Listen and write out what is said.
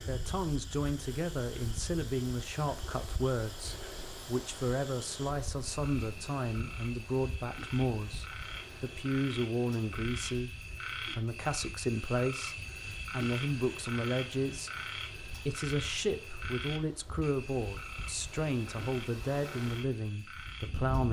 Their tongues join together in syllabing the sharp-cut words, which forever slice asunder time and the broad-backed moors. The pews are worn and greasy, and the cassocks in place, and the hymn books on the ledges. It is a ship with all its crew aboard, strained to hold the dead and the living, the ploughman